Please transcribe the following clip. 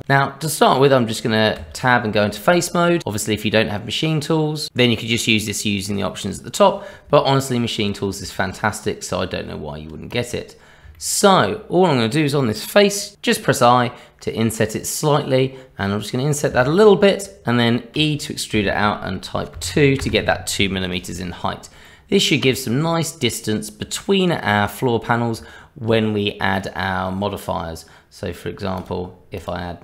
Now, to start with, I'm just going to tab and go into face mode. Obviously, if you don't have machine tools, then you could just use this using the options at the top. But honestly, machine tools is fantastic, so I don't know why you wouldn't get it. So all I'm going to do is on this face, just press I to inset it slightly, and I'm just going to inset that a little bit, and then E to extrude it out, and type 2 to get that 2 millimeters in height. This should give some nice distance between our floor panels when we add our modifiers. So for example, if I add